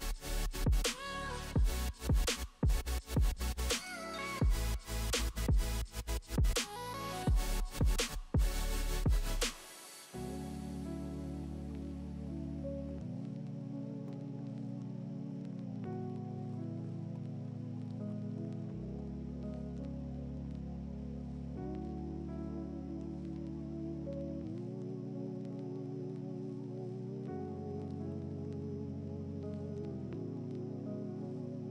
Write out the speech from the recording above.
(no speech)